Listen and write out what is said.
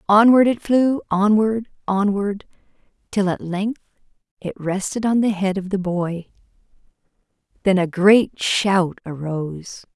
Onward it flew, onward, onward, till at length it rested on the head of the boy. Then a great shout arose.